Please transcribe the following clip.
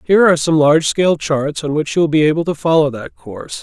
Here are some large-scale charts on which you'll be able to follow that course.